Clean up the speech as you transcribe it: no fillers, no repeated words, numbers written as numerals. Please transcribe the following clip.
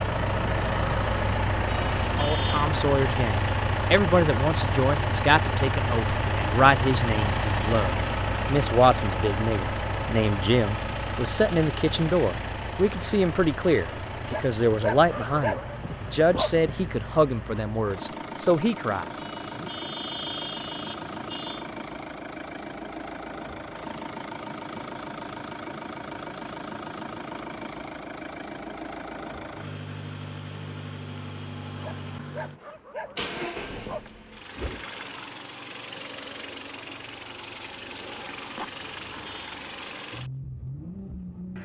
Call it Tom Sawyer's Game. Everybody that wants to join has got to take an oath and write his name in blood. Miss Watson's big nigger, named Jim, was sitting in the kitchen door. We could see him pretty clear, because there was a light behind him. The judge said he could hug him for them words, so he cried.